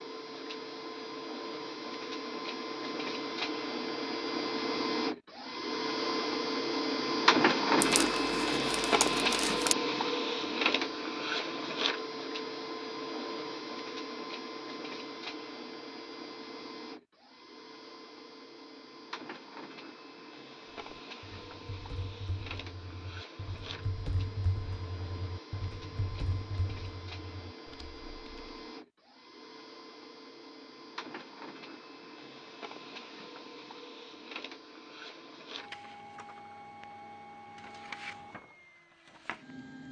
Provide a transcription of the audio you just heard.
(no speech)